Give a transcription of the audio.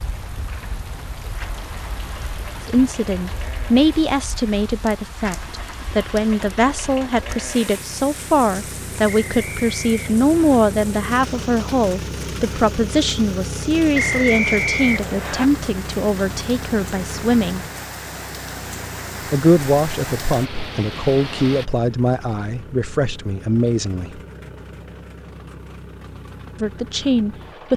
This incident may be estimated by the fact that when the vessel had proceeded so far that we could perceive no more than the half of her hull, the proposition was seriously entertained of attempting to overtake her by swimming. A good wash at the pump and a cold key applied to my eye refreshed me amazingly. The chain with